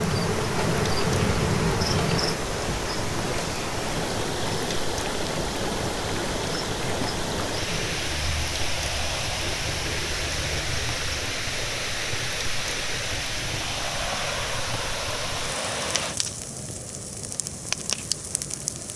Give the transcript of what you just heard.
(no speech)